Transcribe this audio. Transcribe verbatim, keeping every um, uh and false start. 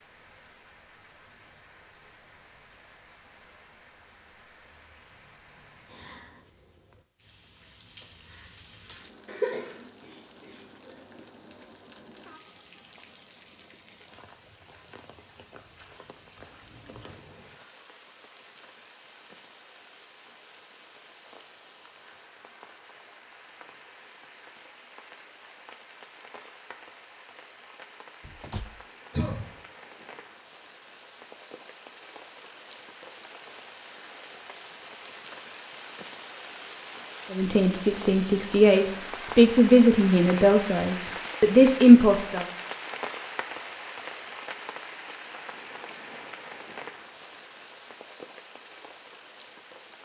seventeenth, sixteen sixty-eight, speaks of visiting him at Belsize. But this impostor